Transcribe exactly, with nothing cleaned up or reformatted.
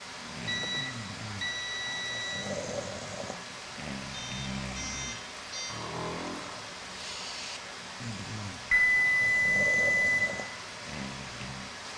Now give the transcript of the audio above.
(no speech)